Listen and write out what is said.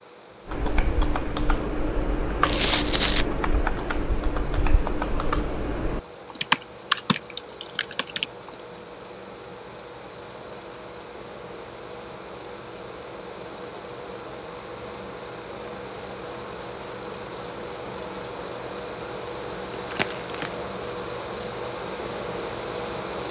(no speech)